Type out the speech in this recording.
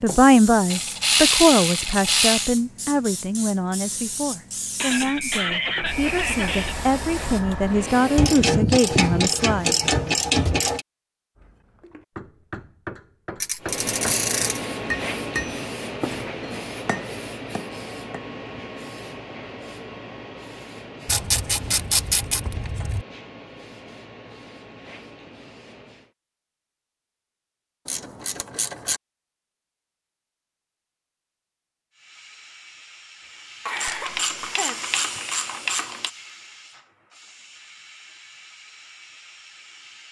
But by and by, the quarrel was patched up and everything went on as before. From that day, Peter saved up every penny that his daughter Lucia gave him on the sly.